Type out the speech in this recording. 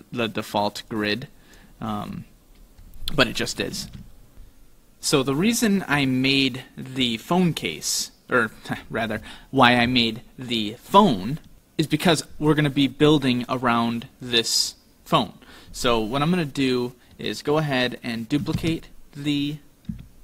the default grid, but it just is. So the reason I made the phone case, or rather, why I made the phone, is because we're going to be building around this phone. So what I'm going to do is go ahead and duplicate the